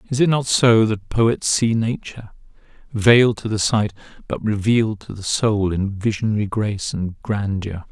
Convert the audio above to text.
Is it not so that poets see nature, veiled to the sight, but revealed to the soul in visionary grace and grandeur?